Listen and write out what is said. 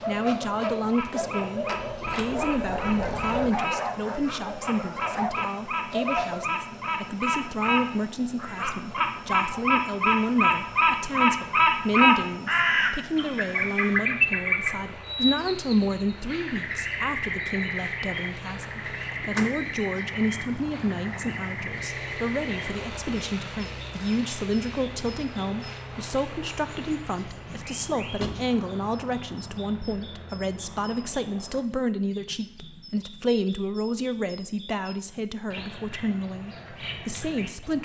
Now he jogged along with Gascoyne, gazing about him with calm interest at open shops and booths and tall, gabled houses, like a busy throng of merchants and craftsmen, jostling and elbowing one another, at townsfolk, men and dames, picking their way along the muddy corner of the sidewalk. It was not until more than 3 weeks after the king had left Dublin Castle that Lord George and his company of knights and archers were ready for the expedition to France. The huge cylindrical tilting helm was so constructed in front as to slope at an angle in all directions to one point. A red spot of excitement still burned in either cheek, and it flamed to a rosier red as he bowed his head to her before turning away. The same splinter